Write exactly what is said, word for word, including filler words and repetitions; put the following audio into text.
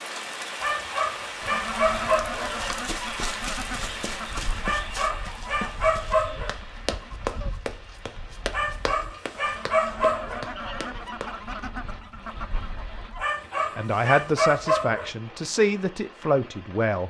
And I had the satisfaction to see that it floated well.